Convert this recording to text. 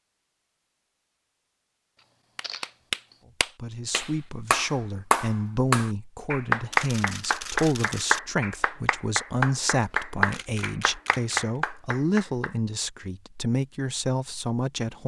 But his sweep of shoulder and bony, corded hands told of a strength which was unsapped by age. Say so, a little indiscreet, to make yourself so much at home.